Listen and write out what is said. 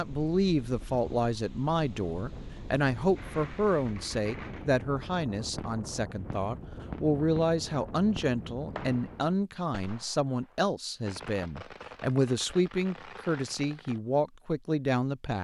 believe the fault lies at my door, and I hope for her own sake that Her Highness, on second thought, will realize how ungentle and unkind someone else has been. And with a sweeping courtesy, he walked quickly down the path.